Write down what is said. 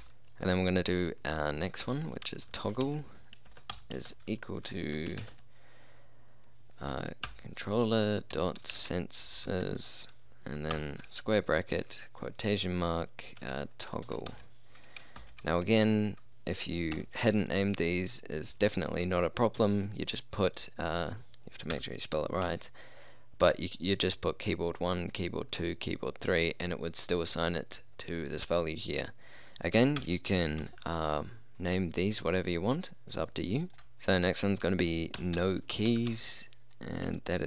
And then we're going to do our next one, which is toggle is equal to controller.sensors, and then square bracket, quotation mark, toggle. Now again, if you hadn't named these, it's definitely not a problem. You just put, you have to make sure you spell it right, but you just put keyboard 1, keyboard 2, keyboard 3, and it would still assign it to this value here. Again, you can name these whatever you want, it's up to you. So the next one's going to be no keys, and that